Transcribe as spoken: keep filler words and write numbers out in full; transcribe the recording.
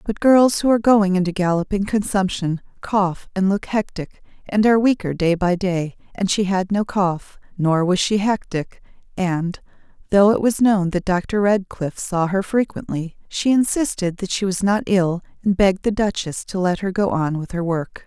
But girls who are going into galloping consumption cough and look hectic, and are weaker day by day, and she had no cough, nor was she hectic, and, though it was known that Doctor Redcliffe saw her frequently, she insisted that she was not ill and begged the Duchess to let her go on with her work.